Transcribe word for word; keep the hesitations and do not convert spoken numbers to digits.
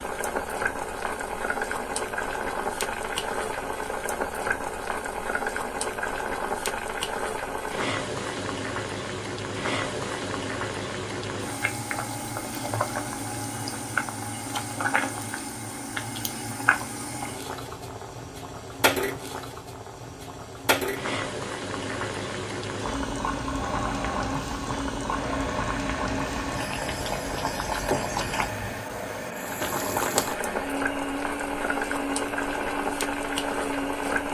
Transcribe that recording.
(no speech)